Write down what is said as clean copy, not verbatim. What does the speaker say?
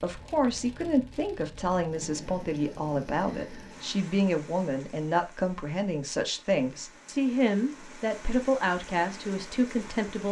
Of course, he couldn't think of telling Mrs. Pontellier all about it, she being a woman and not comprehending such things. See him, that pitiful outcast who was too contemptible